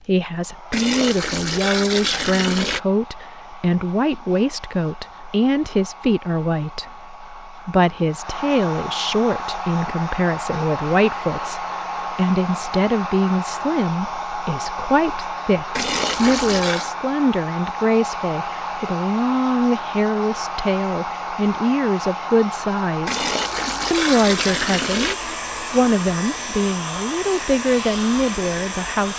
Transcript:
He has a beautiful yellowish-brown coat and white waistcoat, and his feet are white. But his tail is short in comparison with Whitefoot's, and instead of being slim, is quite thick. Nibbler is slender and graceful, with a long hairless tail and ears of good size. Some larger cousins, one of them being a little bigger than Nibbler the house